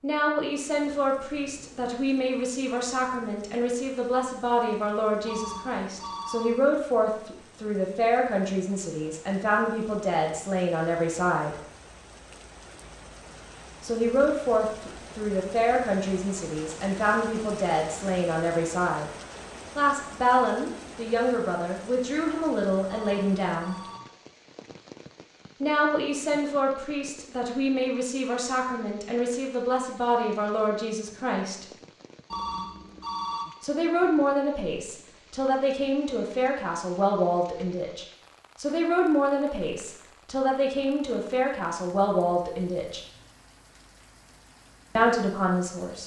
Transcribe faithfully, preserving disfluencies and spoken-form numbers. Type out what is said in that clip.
Now will you send for a priest that we may receive our sacrament and receive the blessed body of our Lord Jesus Christ. So he rode forth through the fair countries and cities, and found the people dead, slain on every side. So he rode forth through the fair countries and cities, and found the people dead, slain on every side. Last, Balaam, the younger brother, withdrew him a little and laid him down. Now will you send for a priest that we may receive our sacrament and receive the blessed body of our Lord Jesus Christ. So they rode more than a pace, till that they came to a fair castle well walled and ditch. So they rode more than a pace, till that they came to a fair castle well walled and ditch. Mounted upon his horse.